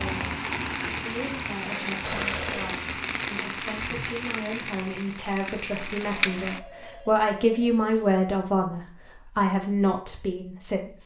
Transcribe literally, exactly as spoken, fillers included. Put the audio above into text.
The main care is not done at once. You have sent her to my own home in the care of a trusty messenger, where I give you my word of honour I have not been since.